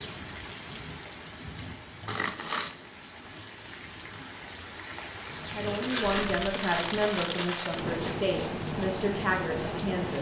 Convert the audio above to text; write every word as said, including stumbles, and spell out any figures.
Had only one Democratic member from the Suffrage state, Mister Taggart of Kansas.